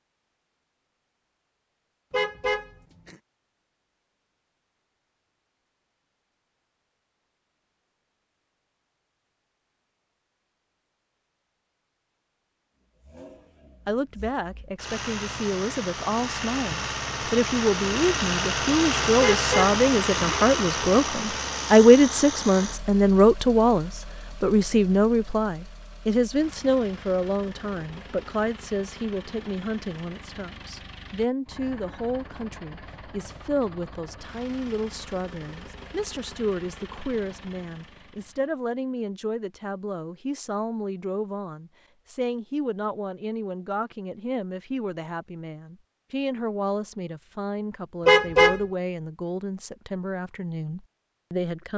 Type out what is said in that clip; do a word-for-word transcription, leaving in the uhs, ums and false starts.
I looked back, expecting to see Elizabeth all smiles, but if you will believe me, the foolish girl was sobbing as if her heart was broken. I waited six months, and then wrote to Wallace, but received no reply. It has been snowing for a long time, but Clyde says he will take me hunting when it stops. Then, too, the whole country is filled with those tiny little strawberries. Mister Stewart is the queerest man. Instead of letting me enjoy the tableau, he solemnly drove on, saying he would not want anyone gawking at him if he were the happy man. She and her Wallace made a fine couple as they rode away in the golden September afternoon. They had come